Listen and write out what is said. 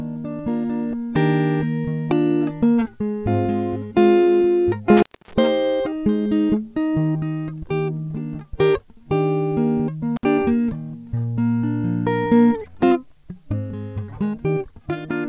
(no speech)